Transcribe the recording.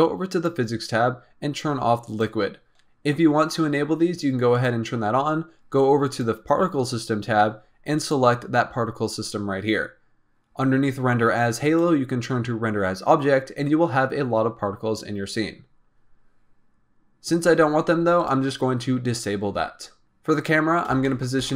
Go over to the Physics tab and turn off the liquid. If you want to enable these, you can go ahead and turn that on. Go over to the Particle System tab and select that particle system right here. Underneath Render as Halo, you can turn to Render as Object, and you will have a lot of particles in your scene. Since I don't want them though, I'm just going to disable that. For the camera, I'm going to position